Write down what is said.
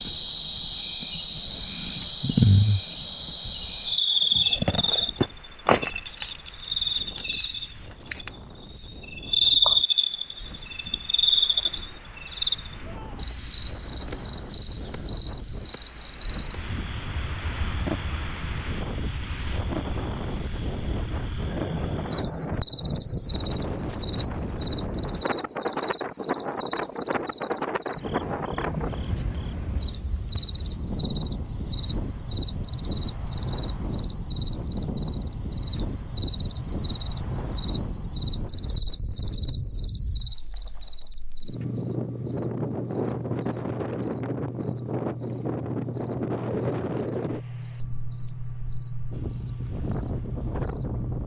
(no speech)